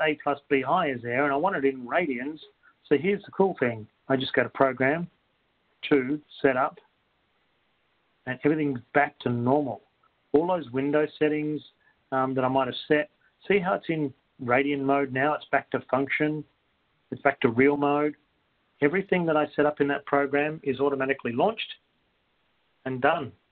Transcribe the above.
A plus B high is there, and I want it in radians. So here's the cool thing. I just go to Program, to Setup, and everything's back to normal. All those window settings that I might have set, see how it's in radian mode now? It's back to function. It's back to real mode. Everything that I set up in that program is automatically launched and done.